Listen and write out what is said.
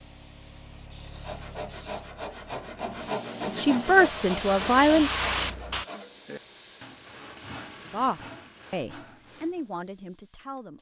She burst into a violent and they wanted him to tell them